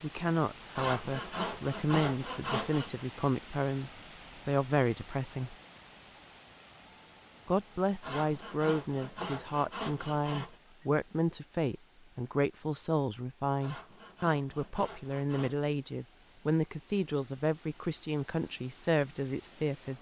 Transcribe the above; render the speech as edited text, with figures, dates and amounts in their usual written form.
We cannot, however, recommend the definitively comic poems. They are very depressing. God bless wise Grosvenors, whose hearts incline, workmen to faith, and grateful souls refine. Kind were popular in the Middle Ages, when the cathedrals of every Christian country served as its theatres.